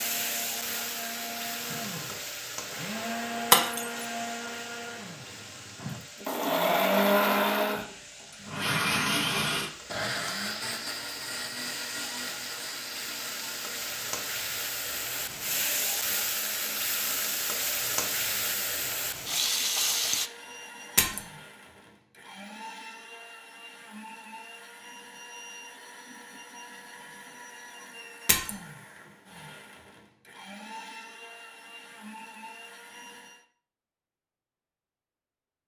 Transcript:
(no speech)